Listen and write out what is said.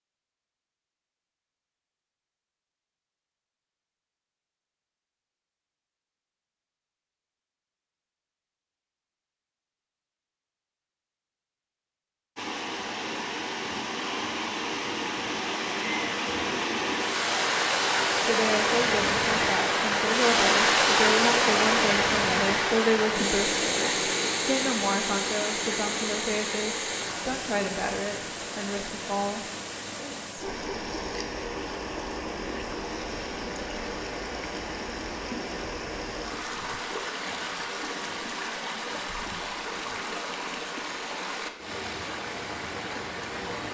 Today I told them that Santos Lopez, because we have to say one thing to another. Those days were super. Say no more, Santos, to Don Quixote says. Don't try to batter it and risk a fall.